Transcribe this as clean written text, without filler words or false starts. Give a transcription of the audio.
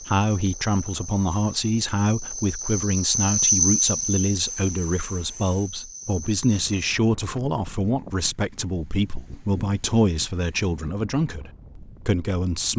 how he tramples upon the heartsease, how, with quivering snout, he roots up lilies' odoriferous bulbs. For business is sure to fall off, for what respectable people will buy toys for their children of a drunkard? Can go and